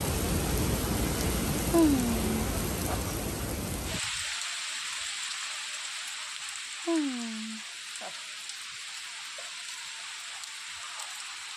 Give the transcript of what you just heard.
(no speech)